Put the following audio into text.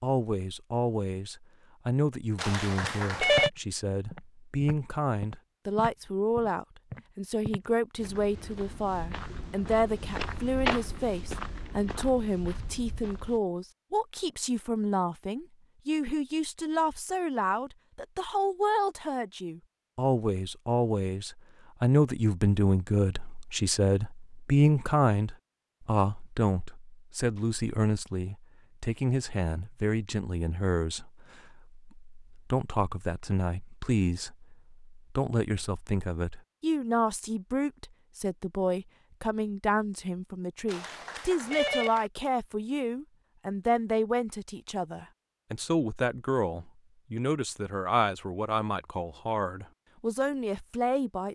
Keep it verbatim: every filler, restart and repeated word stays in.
Always, always. I know that you've been doing good, she said, being kind. The lights were all out, and so he groped his way to the fire, and there the cat flew in his face and tore him with teeth and claws. What keeps you from laughing? You who used to laugh so loud that the whole world heard you. Always, always. I know that you've been doing good, she said, being kind. Ah, don't, said Lucy earnestly, taking his hand very gently in hers. Don't talk of that tonight, please. Don't let yourself think of it. You nasty brute, said the boy, coming down to him from the tree. 'Tis little I care for you. And then they went at each other. And so with that girl, you noticed that her eyes were what I might call hard. Was only a flea bite,